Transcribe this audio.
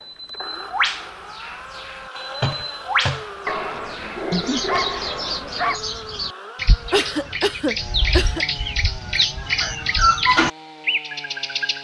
(no speech)